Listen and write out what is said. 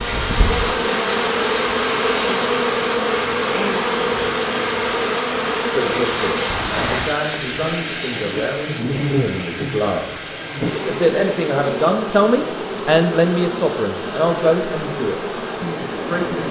I've done is running the finger around if there's anything I haven't done, tell me and lend me a sovereign and I'll go and do it.